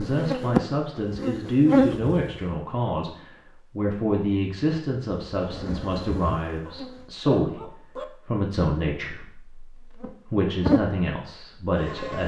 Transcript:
possessed by substance is due to no external cause, wherefore the existence of substance must arise solely from its own nature, which is nothing else but its